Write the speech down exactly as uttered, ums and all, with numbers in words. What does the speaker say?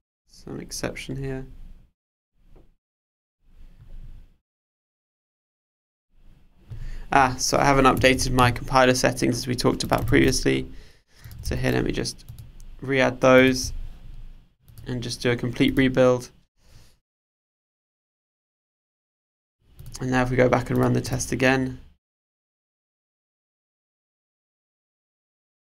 some exception here. Ah, so I haven't updated my compiler settings as we talked about previously. So here, let me just re-add those and just do a complete rebuild. And now if we go back and run the test again,